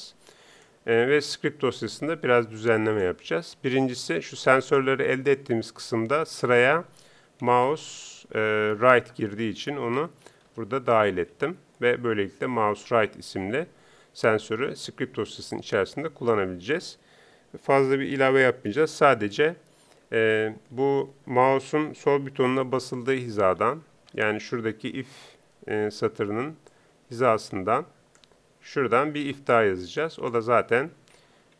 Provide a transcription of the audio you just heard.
Ve script dosyasında biraz düzenleme yapacağız. Birincisi şu sensörleri elde ettiğimiz kısımda sıraya mouse right girdiği için onu burada dahil ettim. Ve böylelikle mouse right isimli sensörü script dosyasının içerisinde kullanabileceğiz. Fazla bir ilave yapmayacağız. Sadece bu mouse'un sol butonuna basıldığı hizadan, yani şuradaki if satırının hizasından şuradan bir if daha yazacağız. O da zaten